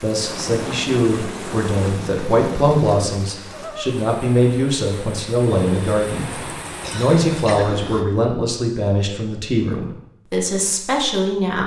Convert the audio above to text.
Thus, Seki Shiu ordained that white plum blossoms should not be made use of when snow lay in the garden. Noisy flowers were relentlessly banished from the tea room. This is especially now.